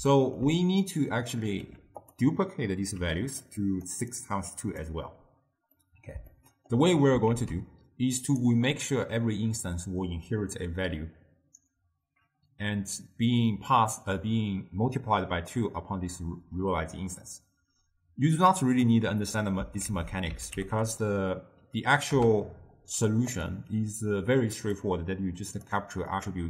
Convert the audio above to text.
So we need to actually duplicate these values to 6 times 2 as well. Okay. The way we're going to do is we make sure every instance will inherit a value and being multiplied by 2 upon this realized instance. You do not really need to understand these mechanics because the actual solution is very straightforward, that you just capture attribute